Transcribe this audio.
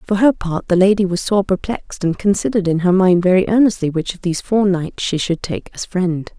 For her part, the lady was sore perplexed, and considered in her mind very earnestly which of these 4 knights she should take as friend.